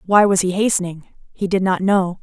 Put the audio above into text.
Why was he hastening? He did not know.